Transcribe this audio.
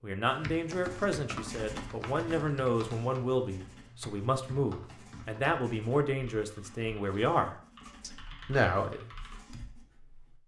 We are not in danger at present, she said, but one never knows when one will be, so we must move, and that will be more dangerous than staying where we are. Now,